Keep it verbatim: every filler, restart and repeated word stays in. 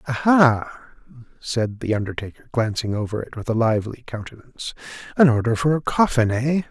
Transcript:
"Aha!" said the undertaker, glancing over it with a lively countenance. "An order for a coffin, eh?